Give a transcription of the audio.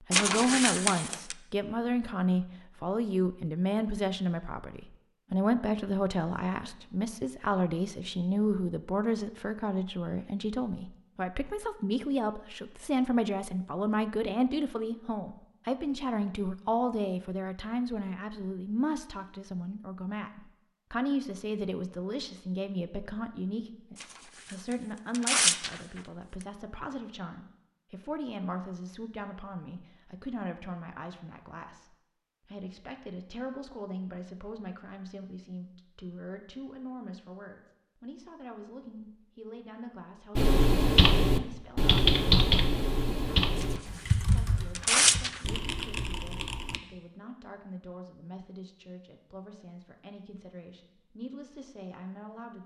and he'll go home at once, get Mother and Connie, follow you, and demand possession of my property. When I went back to the hotel, I asked Mrs. Allardyce if she knew who the boarders at Fir Cottage were, and she told me. So I picked myself meekly up, shook the sand from my dress, and followed my good aunt dutifully home. I've been chattering to her all day, for there are times when I absolutely must talk to someone or go mad. Connie used to say that it was delicious and gave me a piquant uniqueness, a certain unlikeness to other people that possessed a positive charm. If 40 Aunt Marthas had swooped down upon me, I could not have torn my eyes from that glass. I had expected a terrible scolding, but I suppose my crime simply seemed to her too enormous for words. When he saw that I was looking, he laid down the glass, held it and he spelled out. They would not darken the doors of the Methodist Church at Plover Sands for any consideration. Needless to say, I am not allowed to